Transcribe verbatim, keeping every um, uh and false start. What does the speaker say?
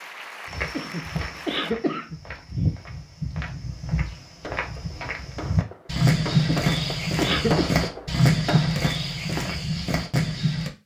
(no speech)